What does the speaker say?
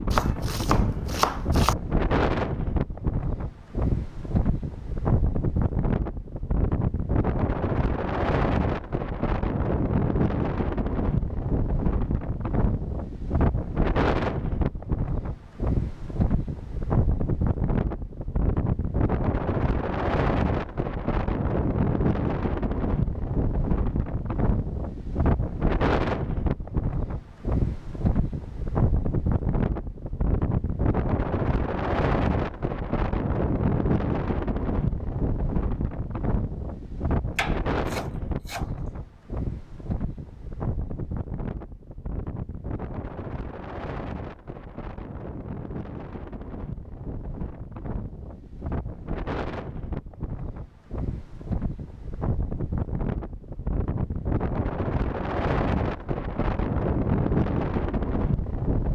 (no speech)